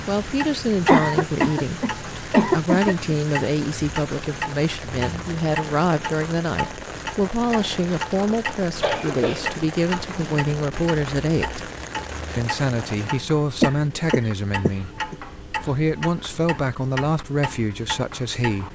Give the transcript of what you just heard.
While Peterson and Johnny were eating, a writing team of AEC Public Information men who had arrived during the night were polishing a formal press release to be given to the waiting reporters at 8. Insanity, he saw some antagonism in me, for he at once fell back on the last refuge of such as he,